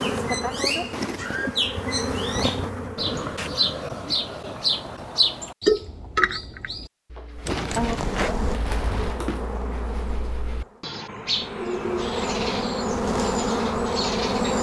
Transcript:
(no speech)